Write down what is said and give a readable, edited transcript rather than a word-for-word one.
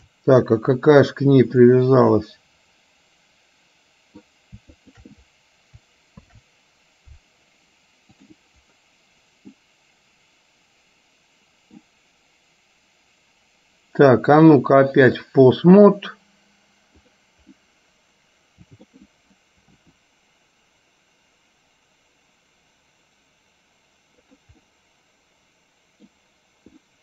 Так, а какая ж к ней привязалась? Так, а ну-ка опять в постмод.